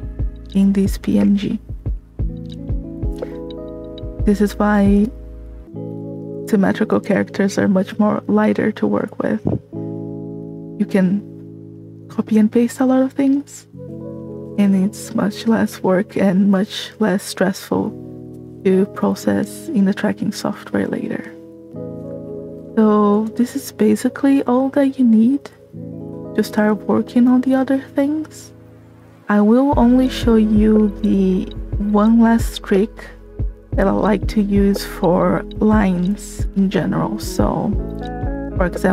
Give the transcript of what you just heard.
in this PNG. This is why symmetrical characters are much more lighter to work with. You can copy and paste a lot of things, and it's much less work and much less stressful to process in the tracking software later. So this is basically all that you need to start working on the other things. I will only show you the one last trick that I like to use for lines in general. So, for example,